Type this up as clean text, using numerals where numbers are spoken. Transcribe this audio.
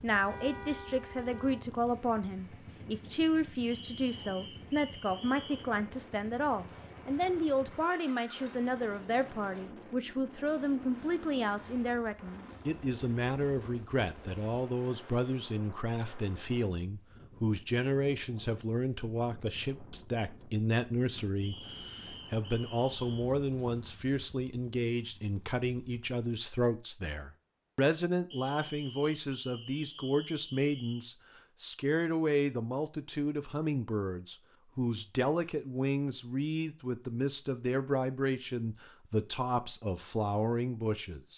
Now 8 districts had agreed to call upon him. If 2 refused to do so, Snetkov might decline to stand at all, and then the old party might choose another of their party, which would throw them completely out in their reckoning. It is a matter of regret that all those brothers in craft and feeling, whose generations have learned to walk a ship's deck in that nursery, have been also more than once fiercely engaged in cutting each other's throats there. The resonant laughing voices of these gorgeous maidens scared away the multitude of hummingbirds, whose delicate wings wreathed with the mist of their vibration the tops of flowering bushes.